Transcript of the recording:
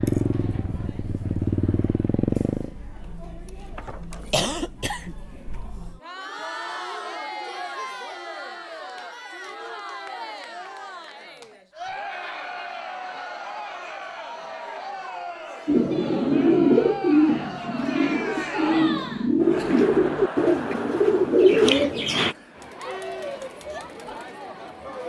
(no speech)